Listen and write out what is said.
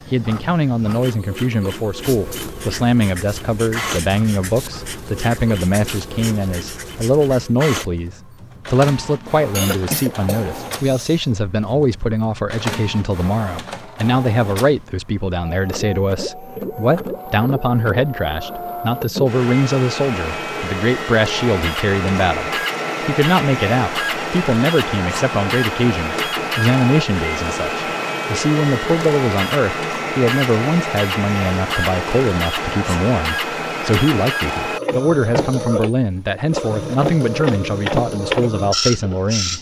He had been counting on the noise and confusion before school, the slamming of desk covers, the banging of books, the tapping of the master's cane, and his "a little less noise, please," to let him slip quietly into his seat unnoticed. We Alsatians have been always putting off our education till tomorrow, and now they have a right, those people down there, to say to us, "What? Down upon her head crashed, not the silver rings of the soldier, but the great brass shield he carried in battle." He could not make it out. People never came except on great occasions, examination days and such. You see, when the poor brother was on earth, he had never once had money enough to buy coal enough to keep him warm, so he liked it. The order has come from Berlin that henceforth nothing but German shall be taught in the schools of Alsace and Lorraine.